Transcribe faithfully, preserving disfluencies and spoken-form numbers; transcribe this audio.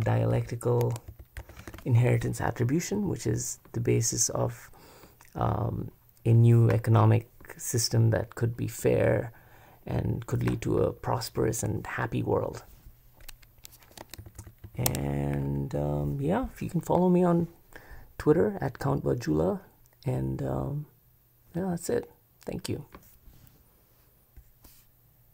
dialectical inheritance attribution, which is the basis of um, a new economic system that could be fair and could lead to a prosperous and happy world. And um, yeah, if you can follow me on Twitter at Count Bajula, and um, yeah, that's it. Thank you.